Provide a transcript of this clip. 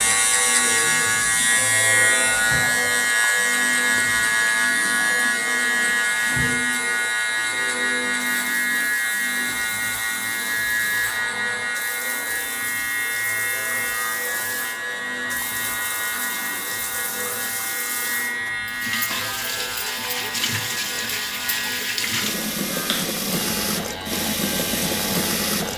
(no speech)